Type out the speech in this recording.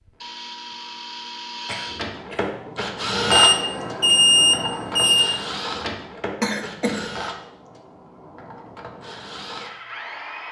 (no speech)